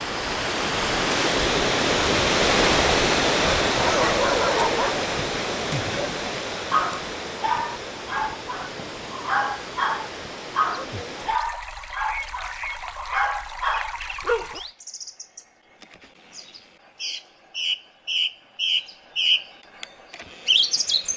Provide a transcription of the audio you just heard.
(no speech)